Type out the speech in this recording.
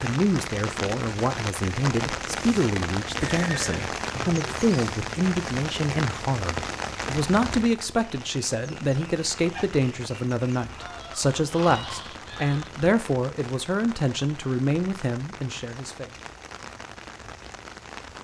The news, therefore, of what was intended speedily reached the garrison, whom it filled with indignation and horror. It was not to be expected, she said, that he could escape the dangers of another night, such as the last, and, therefore, it was her intention to remain with him and share his fate.